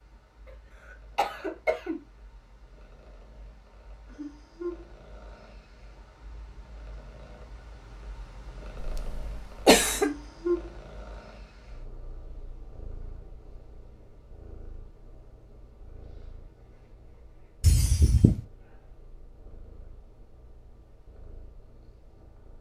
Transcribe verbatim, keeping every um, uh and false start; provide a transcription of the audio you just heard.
(no speech)